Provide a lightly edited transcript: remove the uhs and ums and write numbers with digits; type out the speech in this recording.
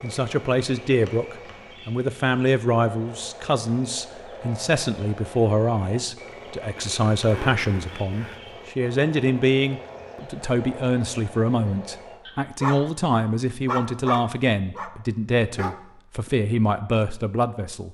in such a place as Deerbrook, and with a family of rivals, cousins, incessantly before her eyes, to exercise her passions upon, she has ended in being, looked at Toby earnestly for a moment, acting all the time as if he wanted to laugh again, but didn't dare to, for fear he might burst a blood vessel.